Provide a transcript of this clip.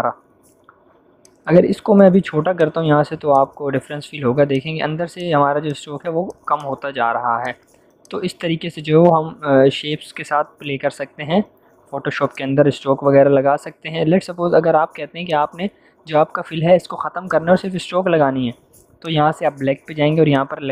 अगर इसको मैं अभी छोटा करता हूँ यहाँ से तो आपको डिफरेंस फील होगा। देखेंगे अंदर से हमारा जो स्ट्रोक है वो कम होता जा रहा है। तो इस तरीके से जो हम शेप्स के साथ प्ले कर सकते हैं, फ़ोटोशॉप के अंदर स्ट्रोक वगैरह लगा सकते हैं। लेट्स सपोज़ अगर आप कहते हैं कि आपने जो आपका फिल है इसको ख़त्म करना है और सिर्फ स्ट्रोक लगानी है, तो यहाँ से आप ब्लैक पे जाएंगे और यहाँ पर